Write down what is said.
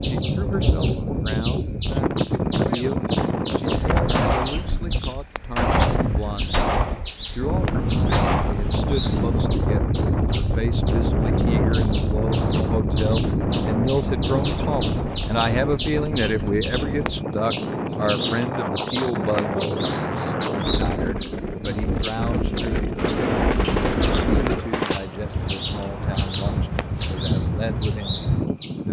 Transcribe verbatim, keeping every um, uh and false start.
She threw herself on the ground and back into the wheel. She tore at the loosely caught tarnished blonde hair. Through all her time they had stood close together, her face visibly eager in the glow from the hotel, and Milt had grown taller. "And I have a feeling that if we ever get stuck, our friend of the Teal bug will help us." He tired, but he drowsed through the early morning until the twenty-two digestible small town lunch was as lead within him.